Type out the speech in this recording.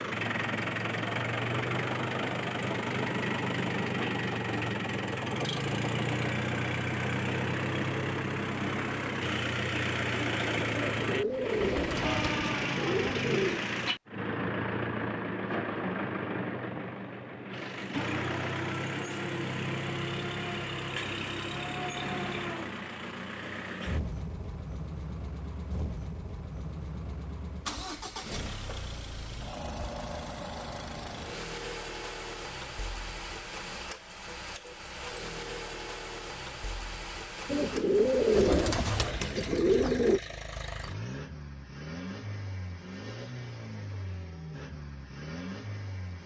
(no speech)